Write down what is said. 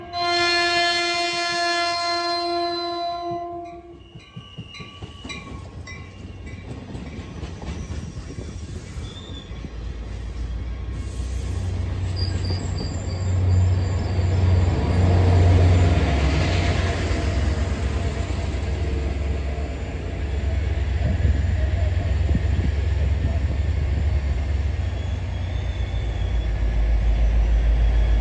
(no speech)